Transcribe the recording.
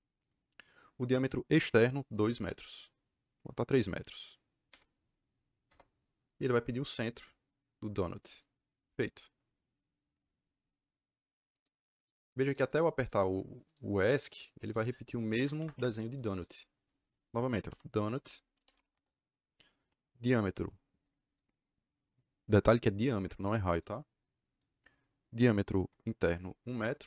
O diâmetro externo, 2 metros. Vou botar 3 metros. E ele vai pedir o centro do donut. Feito. Veja que até eu apertar o ESC, ele vai repetir o mesmo desenho de donut. Novamente, ó, donut. Diâmetro. Detalhe que é diâmetro, não é raio, tá? Diâmetro interno, 1 metro.